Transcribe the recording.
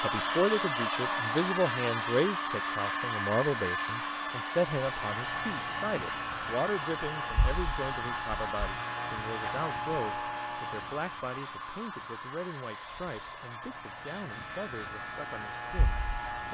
But before they could reach it, invisible hands raised Tik-Tok from the marble basin and set him upon his feet beside it, water dripping from every joint of his copper body. They were without clothes, but their black bodies were painted with red and white stripes, and bits of downy feathers were stuck on their skins.